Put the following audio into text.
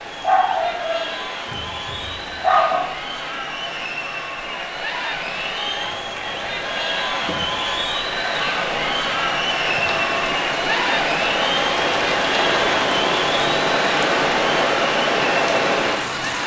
(no speech)